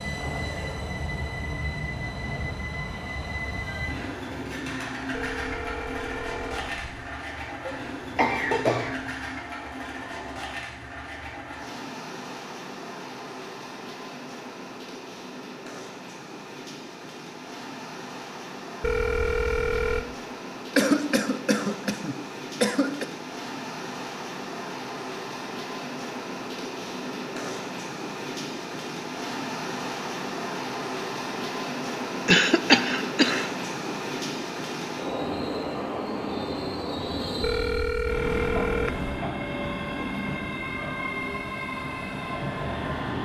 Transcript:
(no speech)